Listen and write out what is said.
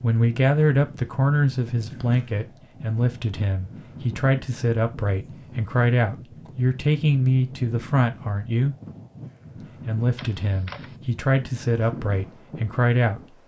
When we gathered up the corners of his blanket and lifted him, he tried to sit upright, and cried out, "You're taking me to the front, aren't you?" And lifted him. He tried to sit upright, and cried out,